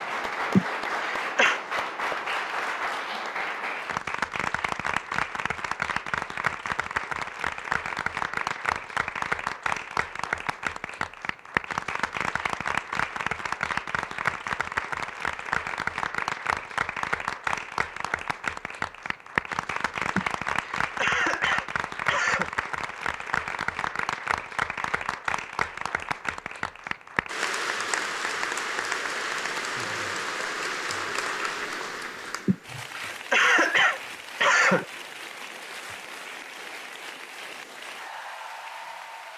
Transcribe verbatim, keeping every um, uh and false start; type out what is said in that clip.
(no speech)